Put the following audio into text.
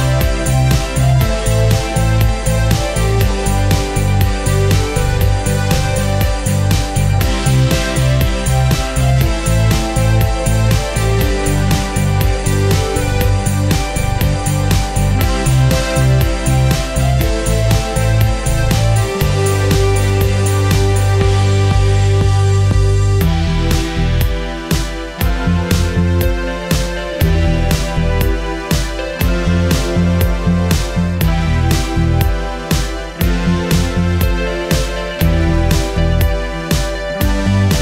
(no speech)